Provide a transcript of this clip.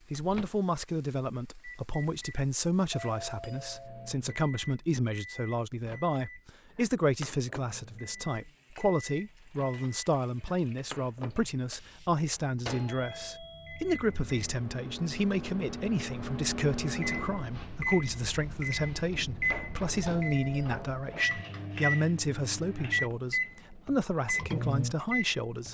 his wonderful muscular development, upon which depends so much of life's happiness, since accomplishment is measured so largely thereby, is the greatest physical asset of this type. Quality, rather than style, and plainness, rather than prettiness, are his standards in dress. In the grip of these temptations, he may commit anything from discourtesy to crime, according to the strength of the temptation, plus his own leaning in that direction. The Alimentive has sloping shoulders, and the Thoracic inclines to high shoulders.